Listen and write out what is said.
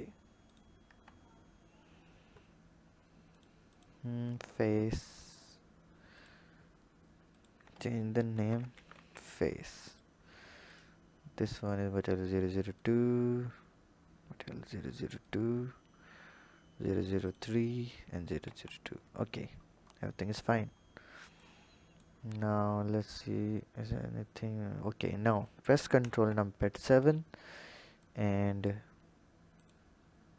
face, change the name face. This one is material 002, material 002, 003 and 002. Okay, everything is fine. Now let's see, is there anything? Okay, now press Ctrl numpad 7 and